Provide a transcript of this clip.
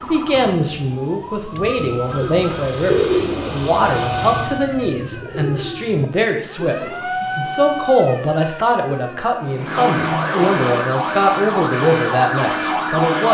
began this remove with wading over the Lengthway River. The water was up to the knees, and the stream very swift, and so cold that I thought it would have cut me in some remember when I got over the river that night, but it was